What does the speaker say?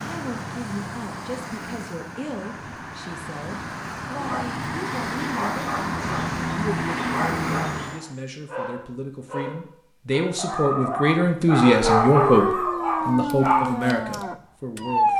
"I won't give you up just because you're ill," she said. "Why, you don't need my will be the biggest measure for their political freedom, they will support with greater enthusiasm your hope and the hope of America for world